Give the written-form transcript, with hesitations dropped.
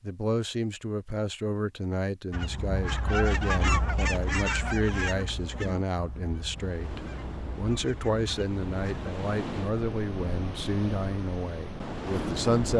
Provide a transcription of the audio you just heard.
The blow seems to have passed over tonight and the sky is clear again, but I much fear the ice has gone out in the strait. Once or twice in the night, a light northerly wind soon dying away. With the sunset